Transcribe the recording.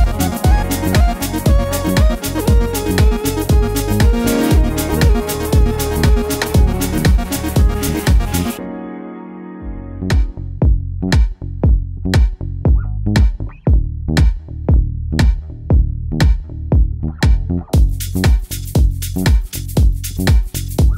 (no speech)